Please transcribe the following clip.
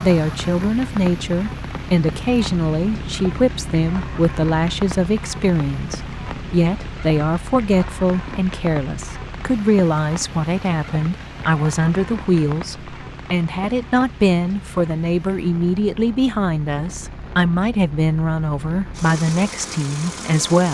They are children of nature, and occasionally she whips them with the lashes of experience. Yet they are forgetful and careless. Could realize what had happened. I was under the wheels, and had it not been for the neighbor immediately behind us, I might have been run over by the next team as well.